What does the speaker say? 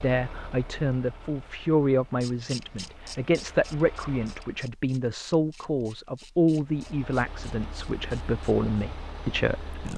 There I turned the full fury of my resentment against that recreant which had been the sole cause of all the evil accidents which had befallen me. The church.